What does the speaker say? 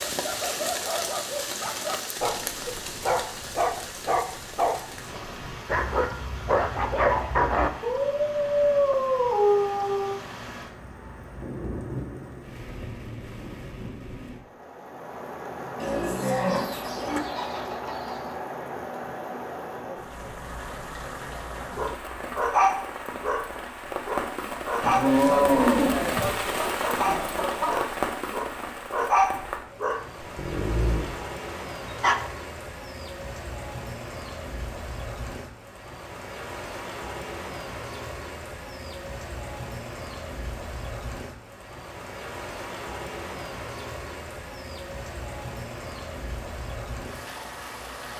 (no speech)